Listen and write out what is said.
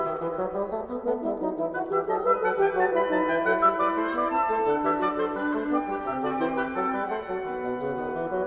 (no speech)